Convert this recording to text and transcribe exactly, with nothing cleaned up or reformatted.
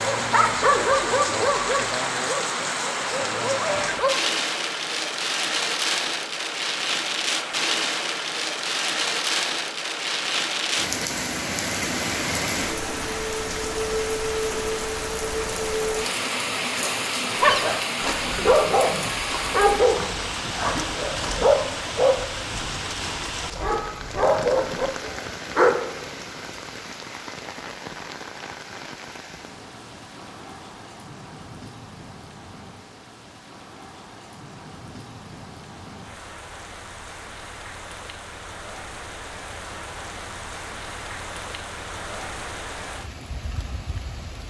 (no speech)